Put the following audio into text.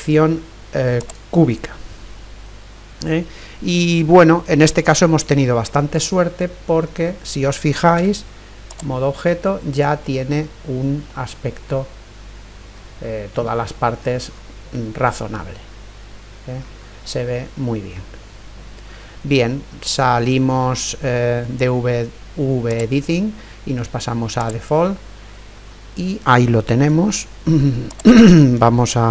acción cúbica. Y bueno, en este caso hemos tenido bastante suerte porque si os fijáis, modo objeto ya tiene un aspecto, todas las partes razonable, se ve muy bien. Bien, salimos de V-Editing y nos pasamos a Default y ahí lo tenemos. Vamos a